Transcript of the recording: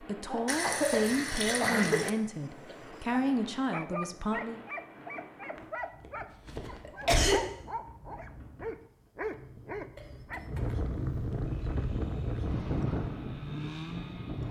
A tall, thin, pale woman entered, carrying a child that was partly...